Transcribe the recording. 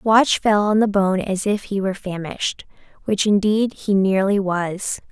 Watch fell on the bone as if he were famished, which indeed he nearly was.